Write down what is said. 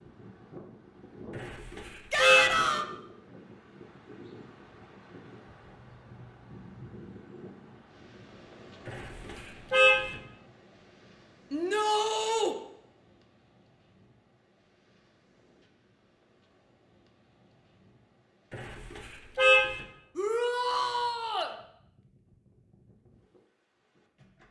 (no speech)